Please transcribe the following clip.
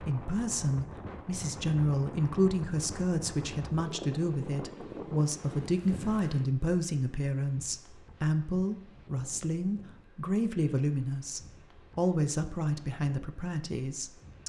In person, Mrs. General, including her skirts which had much to do with it, was of a dignified and imposing appearance, ample, rustling, gravely voluminous, always upright behind the proprieties,